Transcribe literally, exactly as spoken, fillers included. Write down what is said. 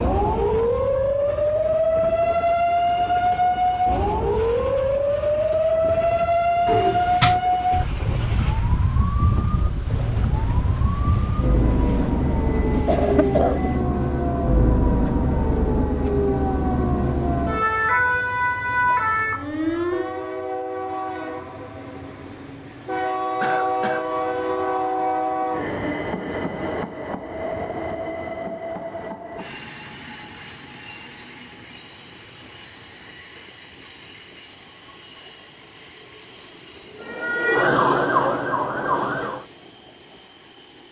(no speech)